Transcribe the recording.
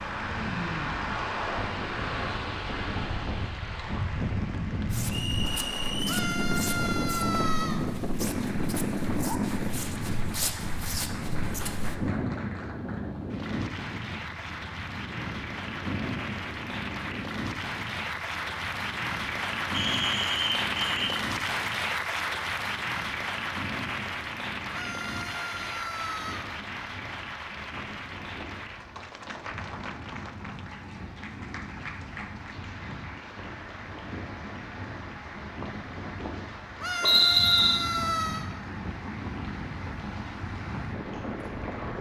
(no speech)